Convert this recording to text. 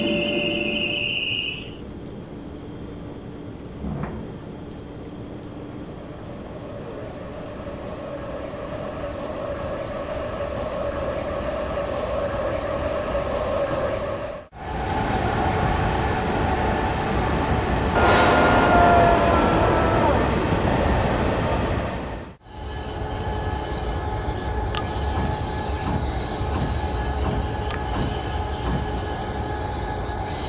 (no speech)